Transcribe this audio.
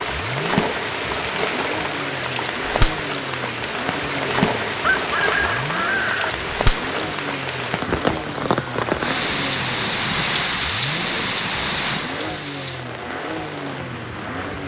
(no speech)